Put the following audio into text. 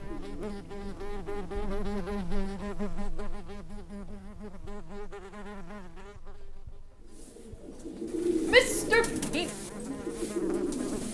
Mr. Pink!